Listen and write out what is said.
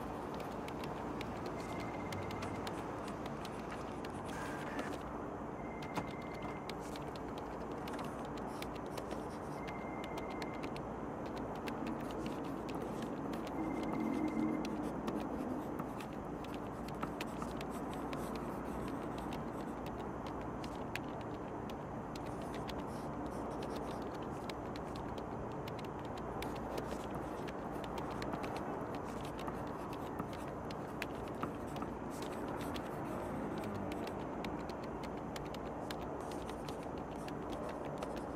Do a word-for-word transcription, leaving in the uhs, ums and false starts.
(no speech)